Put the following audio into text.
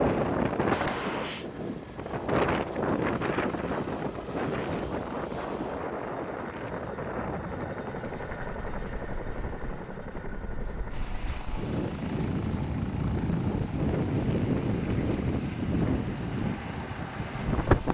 (no speech)